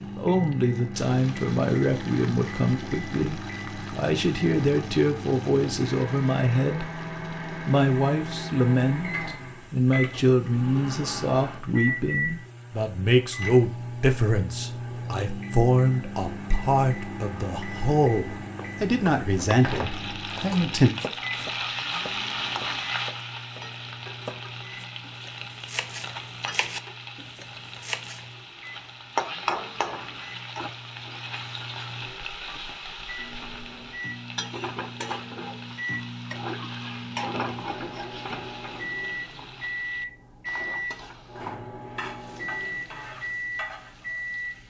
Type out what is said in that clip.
Only the time for my requiem would come quickly. I should hear their tearful voices over my head, my wife's lament, and my children's soft weeping. That makes no difference. I formed a part of the whole. I did not resent it. Paying attention.